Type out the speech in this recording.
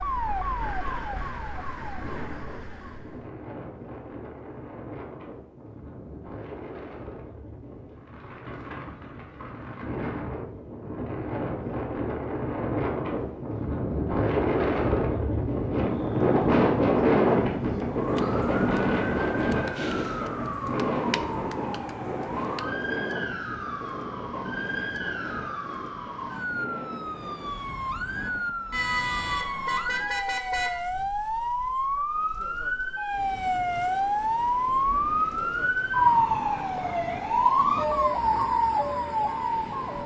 (no speech)